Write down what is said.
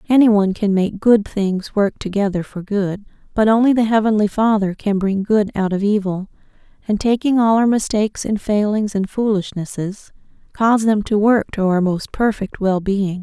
Anyone can make good things work together for good, but only the Heavenly Father can bring good out of evil, and taking all our mistakes and failings and foolishnesses, cause them to work to our most perfect well-being.